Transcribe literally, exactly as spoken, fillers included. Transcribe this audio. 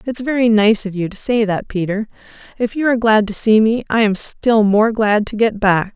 "It's very nice of you to say that, Peter. If you are glad to see me, I am still more glad to get back."